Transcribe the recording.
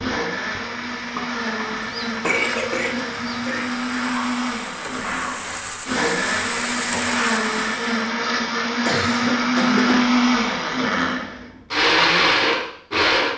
(no speech)